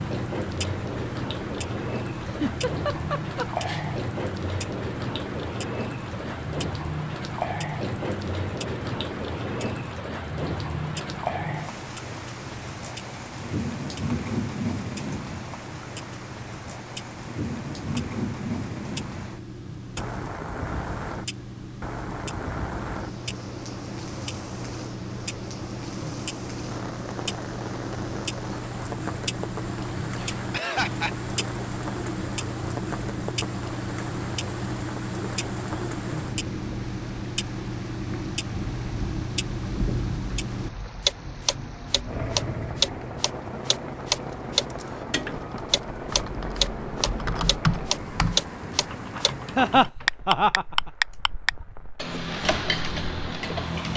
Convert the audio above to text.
(no speech)